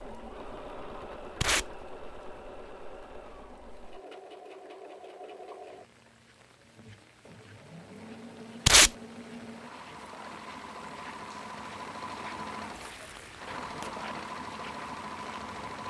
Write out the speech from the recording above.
(no speech)